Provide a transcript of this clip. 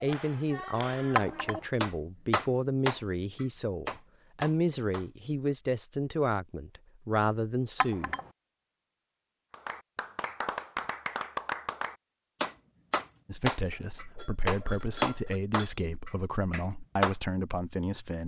Even his iron nature trembled before the misery he saw, a misery he was destined to augment rather than soothe. Is fictitious, prepared purposely to aid the escape of a criminal. I was turned upon Phineas Finn